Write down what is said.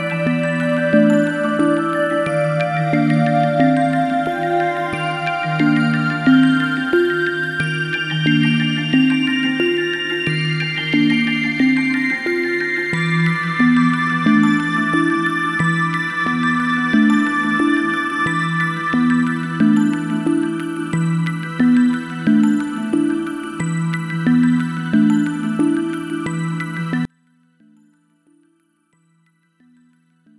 (no speech)